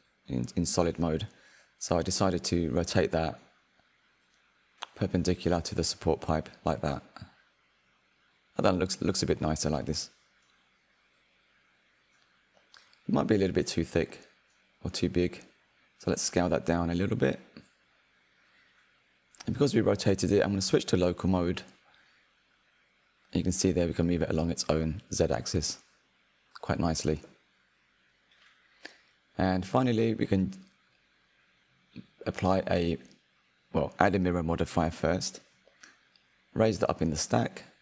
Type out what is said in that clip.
in solid mode. So I decided to rotate that perpendicular to the support pipe like that. And that looks a bit nicer like this. It might be a little bit too thick or too big. So let's scale that down a little bit. And because we rotated it, I'm going to switch to local mode. You can see there we can move it along its own Z-axis quite nicely. And finally, we can apply add a mirror modifier first. Raise that up in the stack,